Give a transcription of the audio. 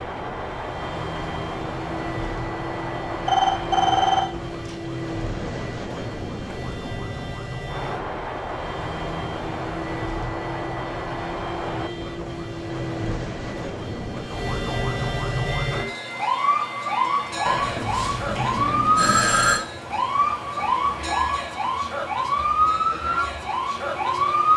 (no speech)